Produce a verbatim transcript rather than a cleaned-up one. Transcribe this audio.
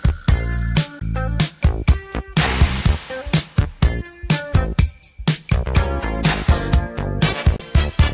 (no speech)